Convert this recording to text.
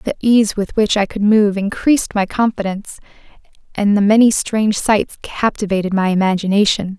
The ease with which I could move increased my confidence, and the many strange sights captivated my imagination.